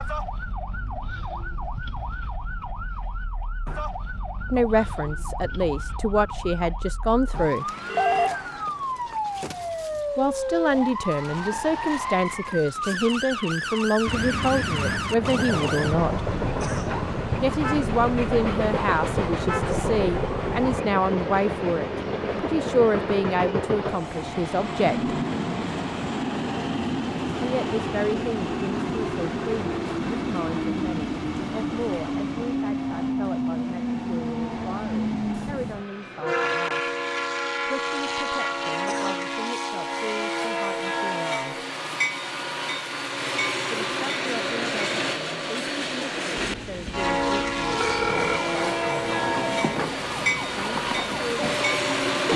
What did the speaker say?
No reference, at least, to what she had just gone through. While still undetermined, a circumstance occurs to hinder him from longer withholding it, whether he would or not. Yet it is one within her house he wishes to see, and is now on the way for it, pretty sure of being able to accomplish his object. And yet this very thing begins to feel credence with mind and many, and more as we in fact are tell it by the magisterial inquiry, carried on inside the house. Questions protection that rather from itself seriously heightened the alarm. But if such weapons are these significant instead of being